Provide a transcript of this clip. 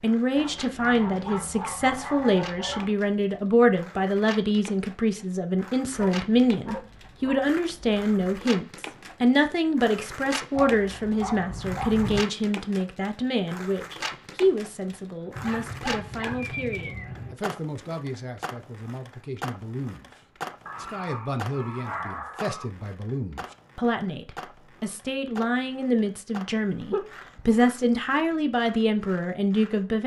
enraged to find that his successful labors should be rendered abortive by the levities and caprices of an insolent minion, he would understand no hints, and nothing but express orders from his master could engage him to make that demand which, he was sensible, must put a final period. At first the most obvious aspect was the multiplication of balloons. The sky of Bun Hill began to be infested by balloons. Palatinate, a state lying in the midst of Germany, possessed entirely by the Emperor and Duke of Bavaria,